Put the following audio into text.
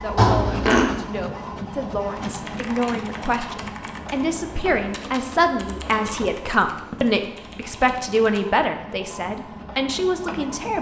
that was all I wanted to know," said Lawrence, ignoring her question, and disappearing as suddenly as he had come. "Couldn't expect to do any better," they said, and she was looking terribly